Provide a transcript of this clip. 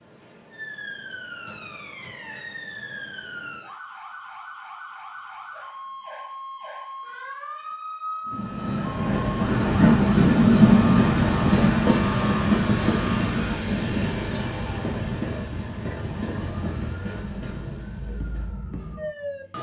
(no speech)